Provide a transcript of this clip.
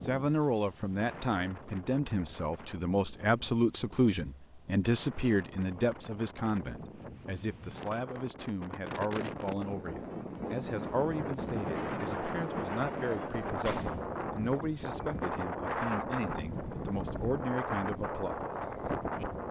Savonarola from that time condemned himself to the most absolute seclusion, and disappeared in the depths of his convent, as if the slab of his tomb had already fallen over him. As has already been stated, his appearance was not very prepossessing, and nobody suspected him of being anything but the most ordinary kind of a plug.